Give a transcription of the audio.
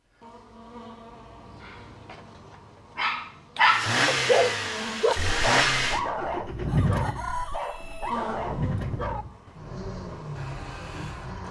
(no speech)